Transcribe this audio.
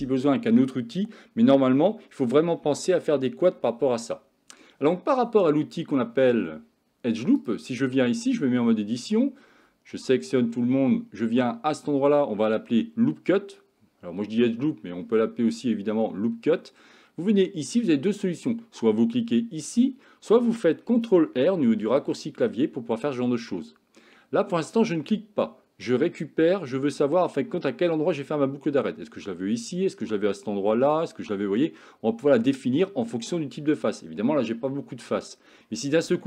si besoin avec un autre outil, mais normalement, il faut vraiment penser à faire des quads par rapport à ça. Alors par rapport à l'outil qu'on appelle Edgeloop, si je viens ici, je me mets en mode édition, je sélectionne tout le monde, je viens à cet endroit-là, on va l'appeler Loop Cut. Alors moi je dis Edgeloop, mais on peut l'appeler aussi évidemment Loop Cut. Vous venez ici, vous avez deux solutions. Soit vous cliquez ici, soit vous faites CTRL-R au niveau du raccourci clavier pour pouvoir faire ce genre de choses. Là pour l'instant je ne clique pas. Je récupère, je veux savoir en fin de compte à quel endroit j'ai fait ma boucle d'arrêt. Est-ce que je la veux ici? Est-ce que je la veux à cet endroit-là? Est-ce que je la veux, vous voyez? On va pouvoir la définir en fonction du type de face. Évidemment, là, j'ai pas beaucoup de faces. Mais si d'un seul coup,